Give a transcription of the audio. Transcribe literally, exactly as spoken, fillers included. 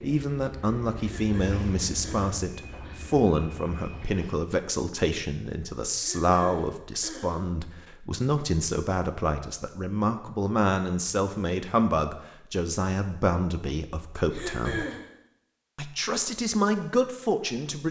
Even that unlucky female, Missus Sparsit, fallen from her pinnacle of exaltation into the slough of despond, was not in so bad a plight as that remarkable man and self-made humbug, Josiah Bounderby of Copetown. "I trust it is my good fortune to